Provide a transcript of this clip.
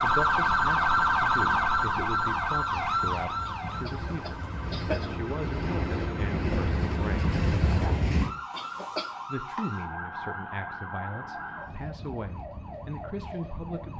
The Duchess asked June if it would be proper to go out to receive her. She was, however, in perfect grace. The true meaning of certain acts of violence pass away, and the Christian public